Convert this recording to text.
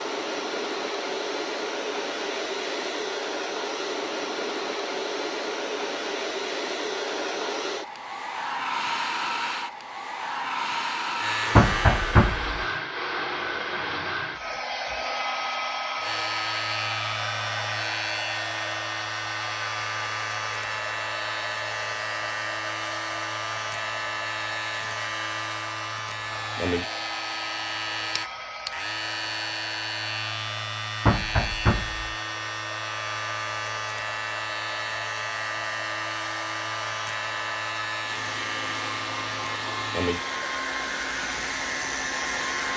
Morning. Morning.